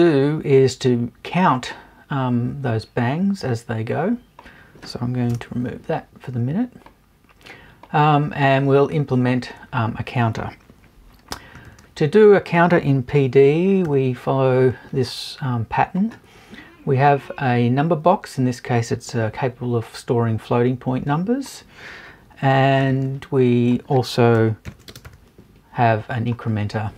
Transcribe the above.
do is to count those bangs as they go. So I'm going to remove that for the minute. And we'll implement a counter. To do a counter in PD, we follow this pattern. We have a number box. In this case, it's capable of storing floating point numbers. And we also have an incrementer